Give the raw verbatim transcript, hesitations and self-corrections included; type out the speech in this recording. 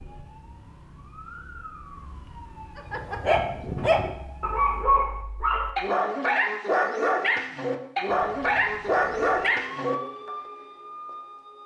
(no speech)